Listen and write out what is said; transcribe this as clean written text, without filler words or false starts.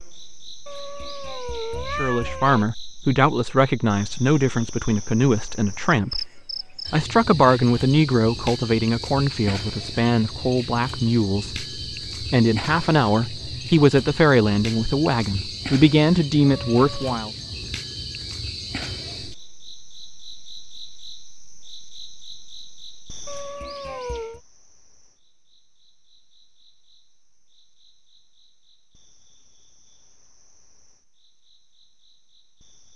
churlish farmer, who doubtless recognized no difference between a canoeist and a tramp, I struck a bargain with a Negro cultivating a cornfield with a span of coal-black mules, and in half an hour he was at the ferry landing with a wagon. We began to deem it worthwhile.